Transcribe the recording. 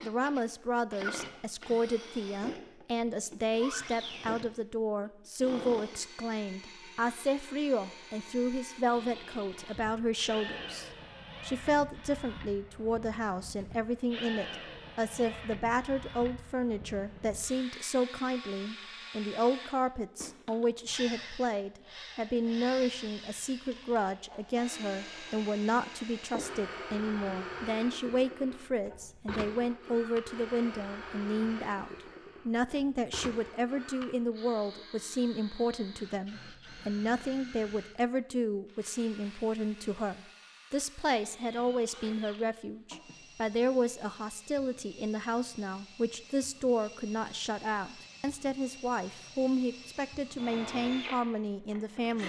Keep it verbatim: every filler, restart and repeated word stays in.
The Ramos brothers escorted Thea, and as they stepped out of the door, Silvo exclaimed, "Hace frío," and threw his velvet coat about her shoulders. She felt differently toward the house and everything in it, as if the battered old furniture that seemed so kindly, and the old carpets on which she had played, had been nourishing a secret grudge against her and were not to be trusted anymore. Then she wakened Fritz, and they went over to the window and leaned out. Nothing that she would ever do in the world would seem important to them, and nothing they would ever do would seem important to her. This place had always been her refuge, but there was a hostility in the house now which this door could not shut out. Instead, his wife, whom he expected to maintain harmony in the family,